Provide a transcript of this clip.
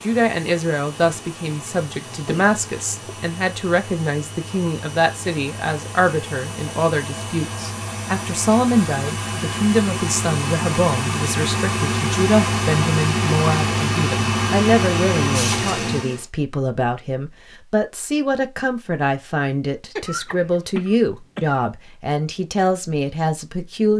Judah and Israel thus became subject to Damascus, and had to recognize the king of that city as arbiter in all their disputes. After Solomon died, the kingdom of his son Rehoboam was restricted to Judah, Benjamin, Moab, and Edom. I never willingly talk to these people about him, but see what a comfort I find it to scribble to you, Job, and he tells me it has a peculiar